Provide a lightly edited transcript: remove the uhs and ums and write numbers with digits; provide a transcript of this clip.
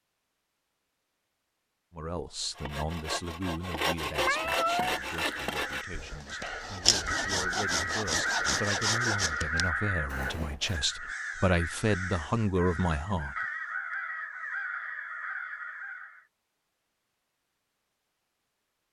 Or else than on this lagoon of weird aspects and ghostly reputations. My ribs were already burst, but I could no longer get enough air into my chest. But I fed the hunger of my heart.